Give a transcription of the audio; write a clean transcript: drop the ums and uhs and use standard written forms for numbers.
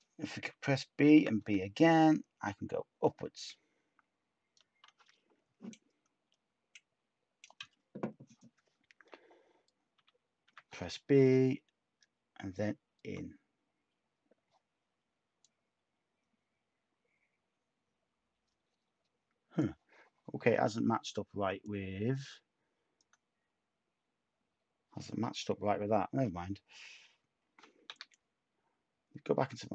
If we press B and B again, I can go upwards. Press B and then in. Okay, it hasn't matched up right with that. Never mind. Go back into